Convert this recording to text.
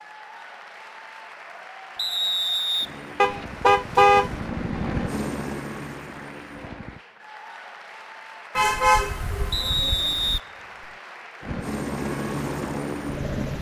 (no speech)